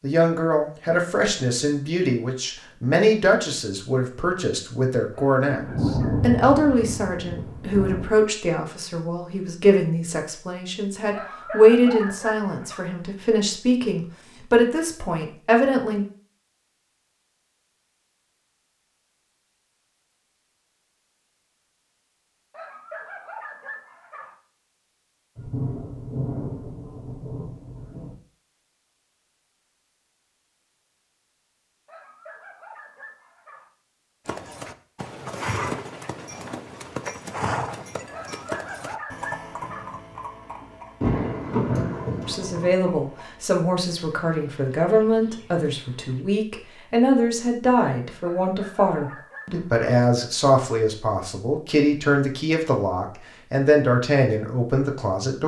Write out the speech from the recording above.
The young girl had a freshness and beauty which many duchesses would have purchased with their coronets. An elderly sergeant who had approached the officer while he was giving these explanations had waited in silence for him to finish speaking, but at this point, evidently available. Some horses were carting for the government, others were too weak, and others had died for want of fodder. But as softly as possible, Kitty turned the key of the lock, and then D'Artagnan opened the closet door.